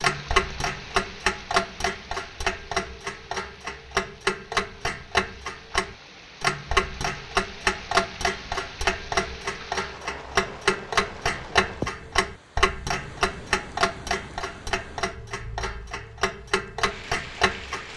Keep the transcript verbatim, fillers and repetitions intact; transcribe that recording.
(no speech)